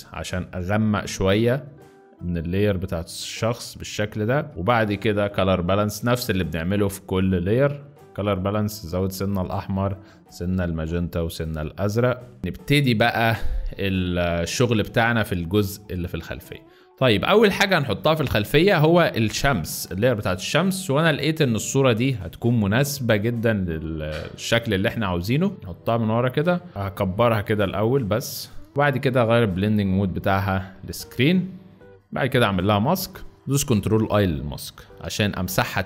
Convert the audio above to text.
عشان اغمق شوية من اللاير بتاعت الشخص بالشكل ده. وبعد كده كولر بالانس نفس اللي بنعمله في كل لاير. كولر بالانس زود سنة الاحمر، سنة الماجنتا، وسنة الازرق. نبتدي بقى الشغل بتاعنا في الجزء اللي في الخلفية. طيب اول حاجة هنحطها في الخلفية هو الشمس، اللاير بتاعت الشمس. وانا لقيت ان الصورة دي هتكون مناسبة جدا للشكل اللي احنا عاوزينه. نحطها من ورا كده، هكبرها كده الاول بس، وبعد كده اغير البلندنج مود بتاعها لسكرين. بعد كده اعمل لها ماسك، دوس كنترول اي للماسك عشان امسحها